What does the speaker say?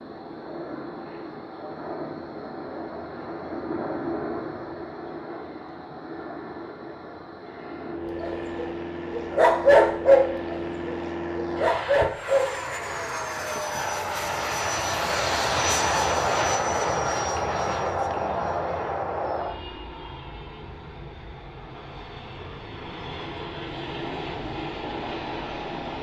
(no speech)